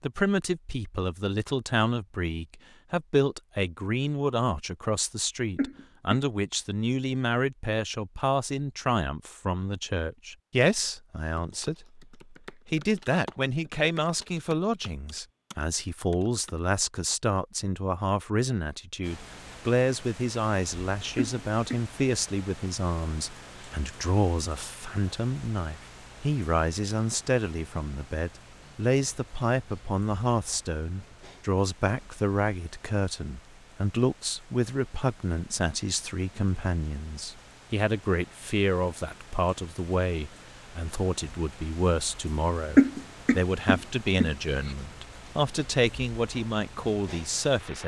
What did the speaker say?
The primitive people of the little town of Brieg have built a greenwood arch across the street, under which the newly married pair shall pass in triumph from the church. Yes, I answered. He did that when he came asking for lodgings. As he falls, the Lascar starts into a half-risen attitude, glares with his eyes, lashes about him fiercely with his arms, and draws a phantom knife. He rises unsteadily from the bed, lays the pipe upon the hearthstone, draws back the ragged curtain, and looks with repugnance at his three companions. He had a great fear of that part of the way, and thought it would be worse tomorrow. There would have to be an adjournment. After taking what he might call the surface